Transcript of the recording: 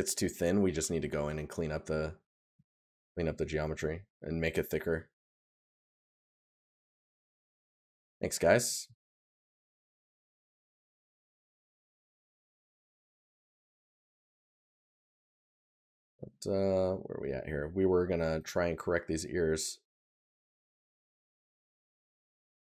it's too thin, we just need to go in and clean up the geometry and make it thicker. Thanks, guys. But, where are we at here? We were gonna try and correct these ears.